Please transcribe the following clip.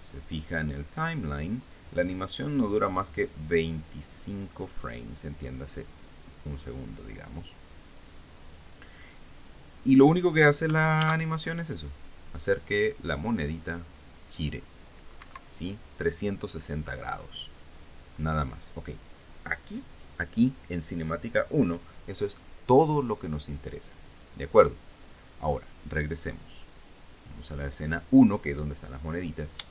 se fija en el timeline, la animación no dura más que 25 frames, entiéndase, un segundo, digamos. Y lo único que hace la animación es eso, hacer que la monedita gire, ¿sí? 360 grados, nada más. Ok, aquí en Cinemática 1, eso es todo lo que nos interesa, ¿de acuerdo? Ahora, regresemos. Vamos a la escena 1, que es donde están las moneditas,